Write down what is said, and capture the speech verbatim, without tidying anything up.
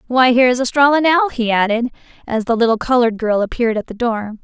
"Why, here's Estralla now," he added, as the little colored girl appeared at the door.